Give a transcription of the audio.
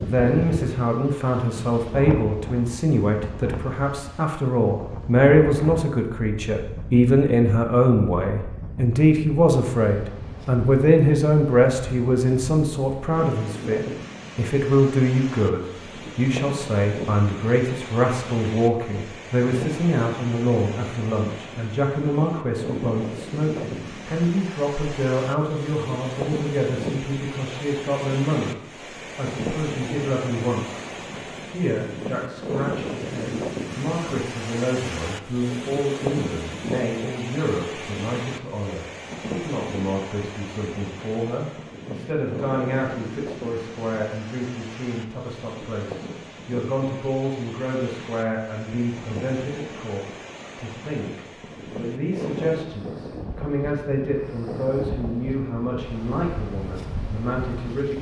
Then Mrs. Houghton found herself able to insinuate that perhaps, after all, Mary was not a good creature, even in her own way. Indeed, he was afraid, and within his own breast he was in some sort proud of his fear. If it will do you good, you shall say I'm the greatest rascal walking. They were sitting out on the lawn after lunch, and Jack and the Marquis were both smoking. Can you drop a girl out of your heart altogether simply because she has got no money? I suppose you did love me once. Here, Jack scratched his head. Margaret is a nobleman whom all England, nay, all Europe, delighted to honour. It's not the Marquis who's looking for her. Instead of dining out in Fitzroy Square and drinking tea in Tavistock Place, you have gone to balls in Grosvenor Square and been presented at court. To think that these suggestions, coming as they did from those who knew how much he liked the woman, amounted to ridicule.